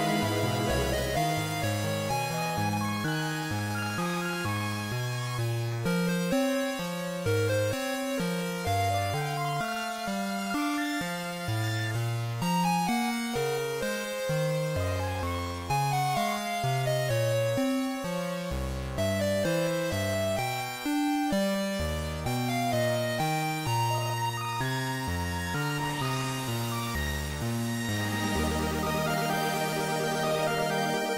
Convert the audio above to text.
(no speech)